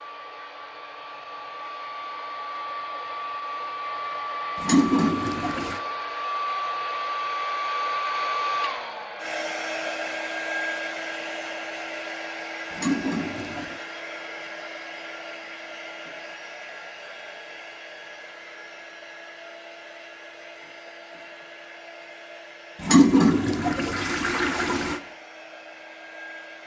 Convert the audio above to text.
(no speech)